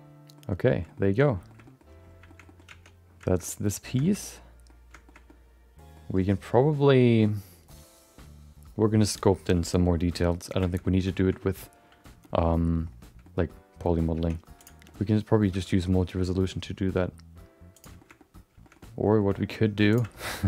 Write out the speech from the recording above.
Okay, there you go. That's this piece. We can probably... We're gonna sculpt in some more details. I don't think we need to do it with like poly modeling. We can probably just use multi-resolution to do that. Or what we could do